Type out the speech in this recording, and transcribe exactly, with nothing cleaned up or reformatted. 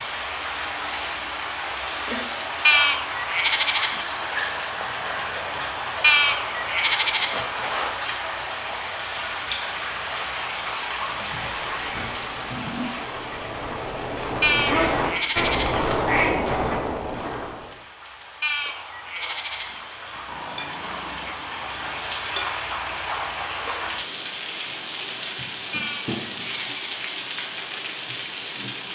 (no speech)